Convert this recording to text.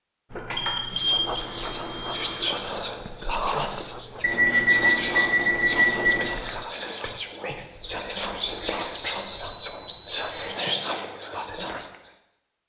(no speech)